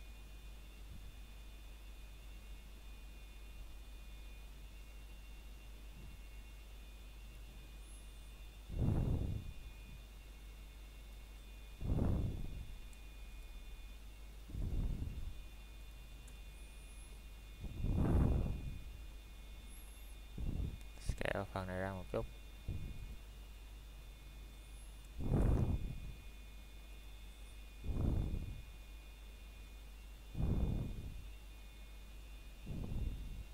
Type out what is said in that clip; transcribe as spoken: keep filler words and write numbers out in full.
Scale phần này ra một chút.